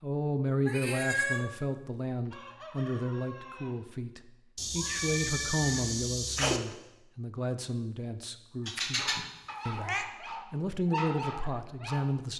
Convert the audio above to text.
Oh, merry their laugh when they felt the land under their light, cool feet. Each laid her comb on the yellow sand, and the gladsome dance grew sweet. And lifting the lid of the pot, examined the